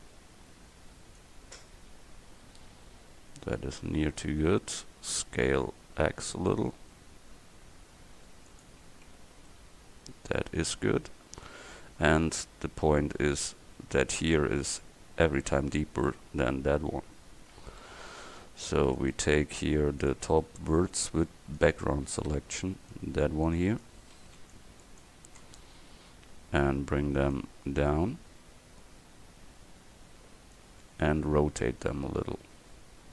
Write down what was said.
That is near too good. Scale X a little. That is good. And the point is that here is every time deeper than that one. So we take here the top words with background selection, that one here, and bring them down and rotate them a little.